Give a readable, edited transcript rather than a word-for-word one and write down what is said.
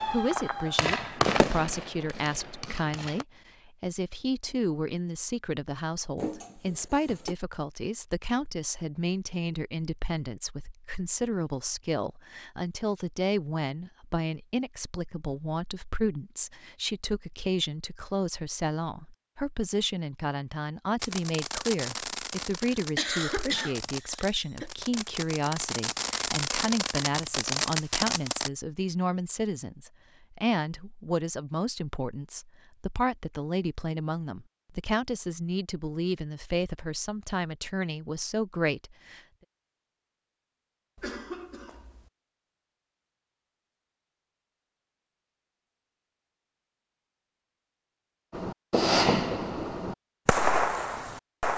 "Who is it, Brigitte?" the prosecutor asked kindly, as if he too were in the secret of the household. In spite of difficulties, the Countess had maintained her independence with considerable skill, until the day when, by an inexplicable want of prudence, she took occasion to close her salon. Her position in Carentan ought to be made clear, if the reader is to appreciate the expression of keen curiosity and cunning fanaticism on the countenances of these Norman citizens, and, what is of most importance, the part that the lady played among them. The Countess's need to believe in the faith of her sometime attorney was so great